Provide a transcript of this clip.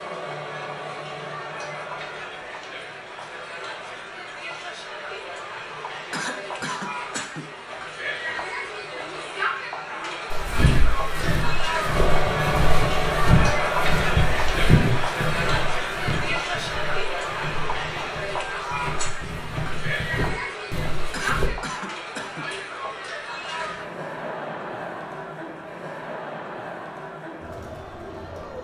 (no speech)